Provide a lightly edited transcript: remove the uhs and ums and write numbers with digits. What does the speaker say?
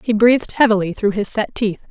He breathed heavily through his set teeth.